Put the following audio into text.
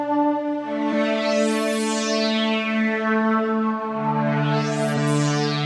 (no speech)